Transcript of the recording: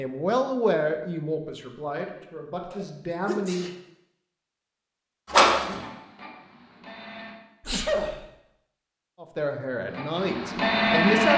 I am well aware, Eumolpus replied, to rebut this damning... off their hair at night. And this